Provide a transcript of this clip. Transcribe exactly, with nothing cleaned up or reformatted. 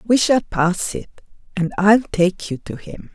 We shall pass it, and I'll take you to him.